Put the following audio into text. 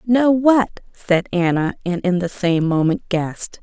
"No what?" said Anna, and in the same moment gasped.